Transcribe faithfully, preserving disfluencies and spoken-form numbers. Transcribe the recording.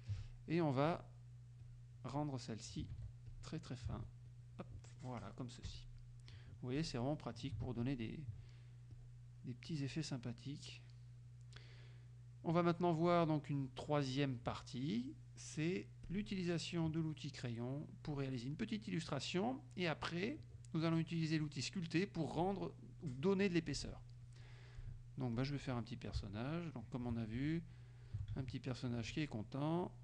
Et on va rendre celle-ci très très fin. Hop, voilà, comme ceci. Vous voyez, c'est vraiment pratique pour donner des, des petits effets sympathiques. On va maintenant voir donc une troisième partie, c'est l'utilisation de l'outil crayon pour réaliser une petite illustration, et après nous allons utiliser l'outil sculpter pour rendre ou donner de l'épaisseur. Donc bah, je vais faire un petit personnage, donc comme on a vu, un petit personnage qui est content.